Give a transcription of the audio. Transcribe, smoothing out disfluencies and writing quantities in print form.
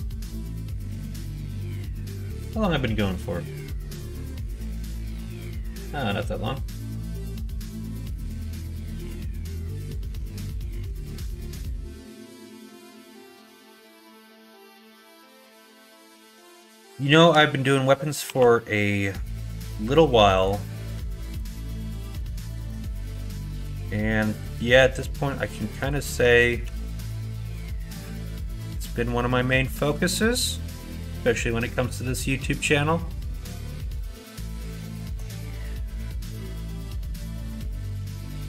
How long have I been going for? Ah, not that long. You know, I've been doing weapons for a little while. And yeah, at this point I can kind of say it's been one of my main focuses, especially when it comes to this YouTube channel.